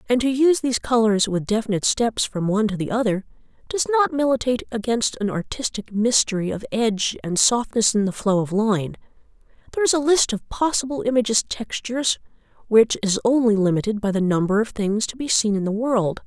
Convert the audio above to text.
And to use these colors with definite steps from one to the other does not militate against an artistic mystery of edge and softness in the flow of line. There is a list of possible Imagist textures, which is only limited by the number of things to be seen in the world.